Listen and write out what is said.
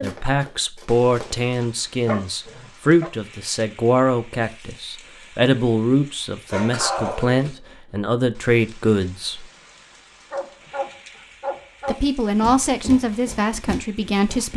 Their packs bore tanned skins, fruit of the saguaro cactus, edible roots of the mescal plant, and other trade goods. The people in all sections of this vast country began to speak